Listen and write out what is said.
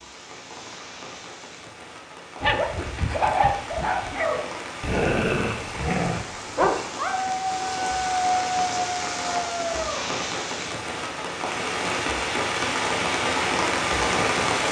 (no speech)